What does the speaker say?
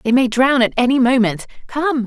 It may drown at any moment. Come!